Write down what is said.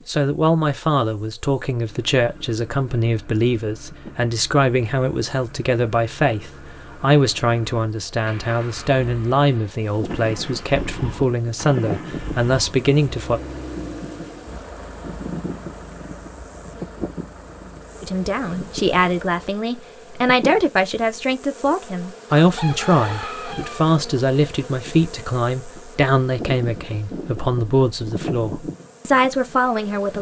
So that while my father was talking of the church as a company of believers and describing how it was held together by faith, I was trying to understand how the stone and lime of the old place was kept from falling asunder and thus beginning to fall. Put him down, she added laughingly, and I doubt if I should have strength to flog him. I often tried, but fast as I lifted my feet to climb, down they came again upon the boards of the floor. His eyes were following her with a